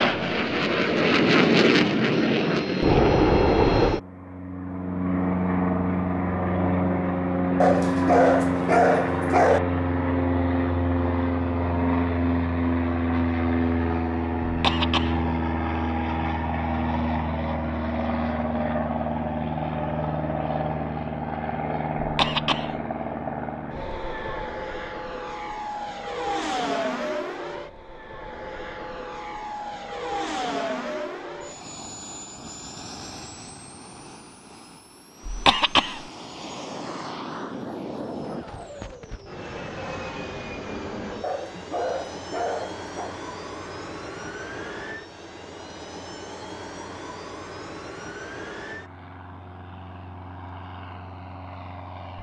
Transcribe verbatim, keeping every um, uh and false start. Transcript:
(no speech)